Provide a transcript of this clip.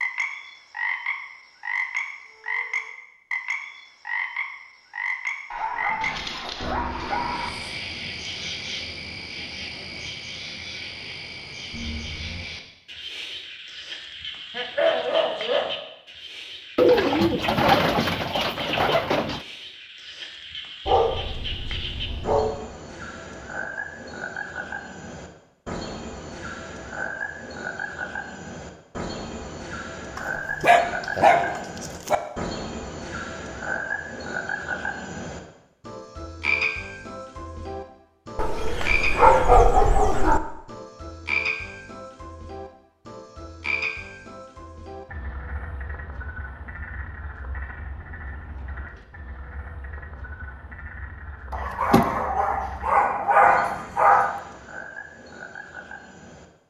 (no speech)